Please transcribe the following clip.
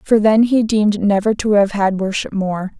for then he deemed never to have had worship more.